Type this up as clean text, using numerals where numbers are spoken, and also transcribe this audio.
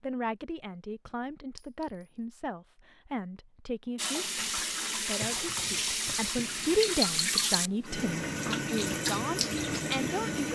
Then Raggedy Andy climbed into the gutter himself and, taking a few steps, spread out his feet and went scooting down the shiny tin. After he was gone, and don't you